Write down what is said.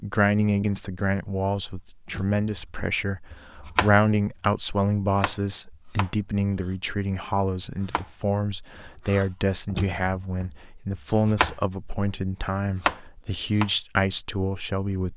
grinding against the granite walls with tremendous pressure, rounding out swelling bosses and deepening the retreating hollows into the forms they are destined to have when, in the fullness of appointed time, the huge ice tool shall be